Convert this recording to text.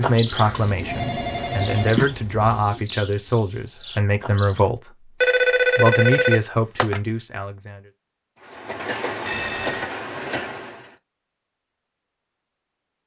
made proclamation, and endeavored to draw off each other's soldiers, and make them revolt, while Demetrius hoped to induce Alexander.